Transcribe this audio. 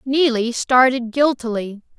Neely started guiltily.